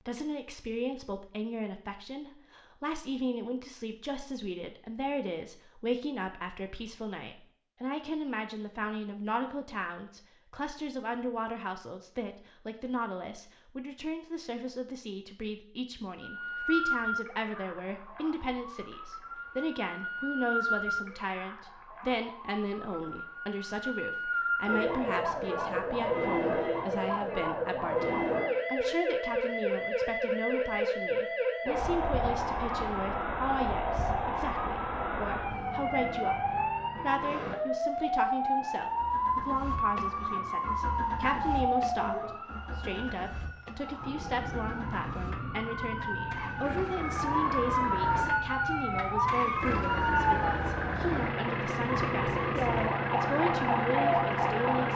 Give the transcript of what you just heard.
Doesn't it experience both anger and affection? Last evening it went to sleep just as we did, and there it is, waking up after a peaceful night. And I can imagine the founding of nautical towns, clusters of underwater households that, like the Nautilus, would return to the surface of the sea to breathe each morning. Free towns if ever there were, independent cities. Then again, who knows whether some tyrant... Then, and then only, under such a roof, I might perhaps be as happy at home as I have been at Barton. I'm sure that Captain Nemo expected no replies from me, and it seemed pointless to pitch in with, "Ah, yes, exactly," or "How right you are." Rather, he was simply talking to himself, with long pauses between sentences. Captain Nemo stopped, straightened up, took a few steps along the platform, and returned to me. Over the ensuing days and weeks, Captain Nemo was very frugal with his visits. He knew, under the sun's caresses, it's going to remove its daily